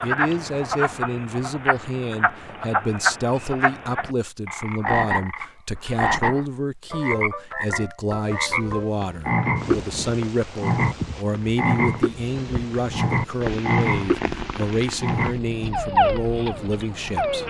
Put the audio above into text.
It is as if an invisible hand had been stealthily uplifted from the bottom to catch hold of her keel as it glides through the water, with a sunny ripple, or maybe with the angry rush of a curling wave, erasing her name from the roll of living ships.